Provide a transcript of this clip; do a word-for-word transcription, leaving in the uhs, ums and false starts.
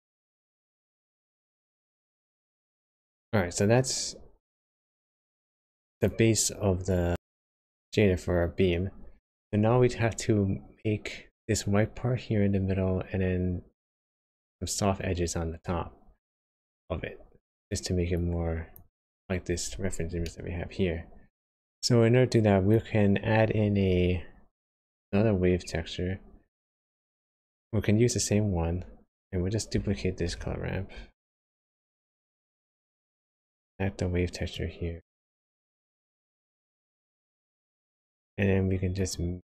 All right, so that's the base of the Jada for our beam. And now we have to make this white part here in the middle and then some soft edges on the top of it, just to make it more like this reference image that we have here. So in order to do that, we can add in a another wave texture. We can use the same one, and we'll just duplicate this color ramp. Add the wave texture here. And then we can just